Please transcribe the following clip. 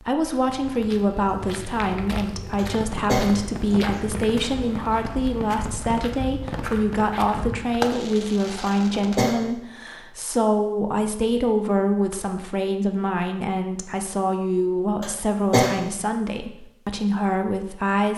I was watching for you about this time, and I just happened to be at the station in Hartley last Saturday when you got off the train with your fine gentleman. So I stayed over with some friends of mine, and I saw you several times Sunday, watching her with eyes